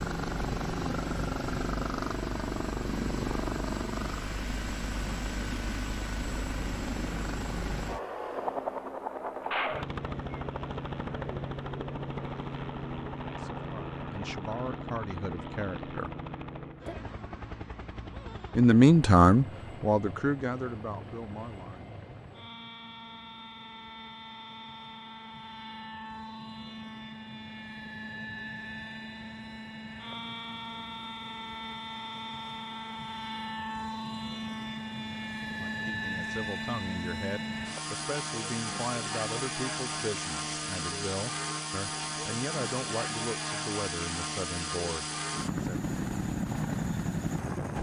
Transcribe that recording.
Hardihood of character. In the meantime, while the crew gathered about Bill Marline, keeping a civil tongue in your head, especially being quiet about other people's business, added Bill. And yet I don't like the looks of the weather in the southern board.